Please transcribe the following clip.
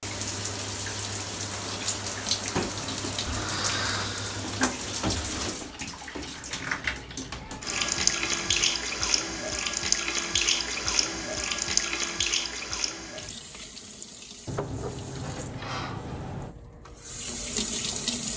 (no speech)